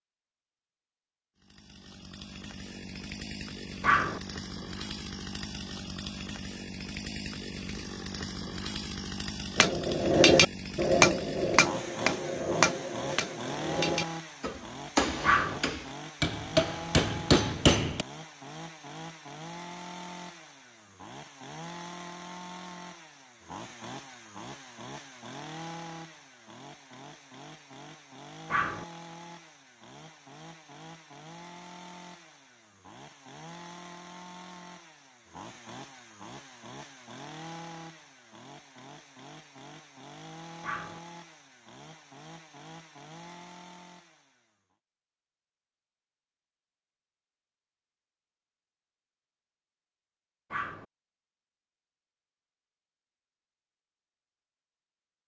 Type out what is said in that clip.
(no speech)